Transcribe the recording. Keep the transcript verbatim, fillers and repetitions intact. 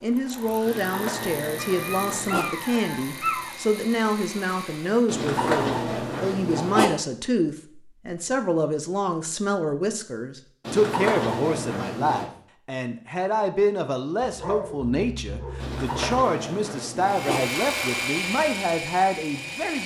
In his roll down the stairs, he had lost some of the candy, so that now his mouth and nose were full, though he was minus a tooth, and several of his long smeller whiskers. Took care of a horse in my life, and had I been of a less hopeful nature, the charge Mister Stiver had left with me might have had a very